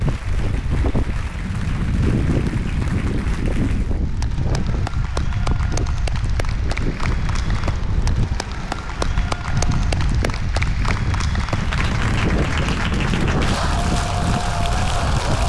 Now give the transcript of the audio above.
(no speech)